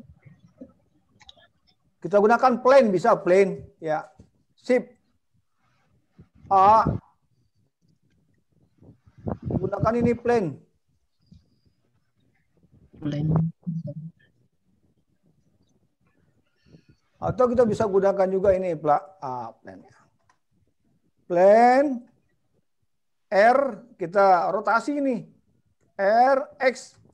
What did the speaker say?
Kita gunakan plane, bisa plane, ya. Ship. A. Gunakan ini plane. Atau kita bisa gunakan juga ini plane. Plane R, kita rotasi ini. R, X,